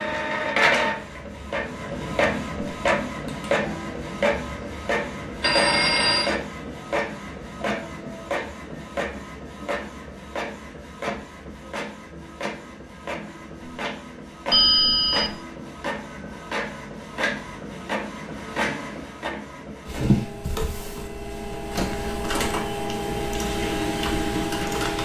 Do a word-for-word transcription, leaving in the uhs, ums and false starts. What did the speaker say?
(no speech)